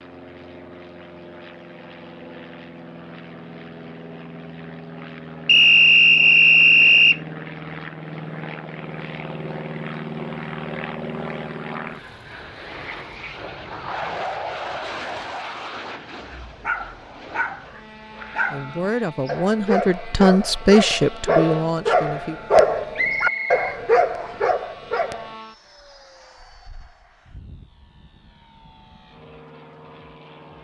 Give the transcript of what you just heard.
Word of a 100-ton spaceship to be launched in a few...